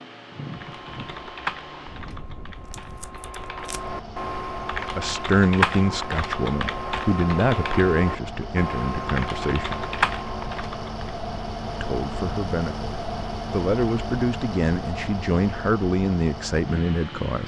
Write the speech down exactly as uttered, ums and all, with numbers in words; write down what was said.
A stern-looking Scotchwoman who did not appear anxious to enter into conversation told for her benefit. The letter was produced again, and she joined heartily in the excitement it had caused.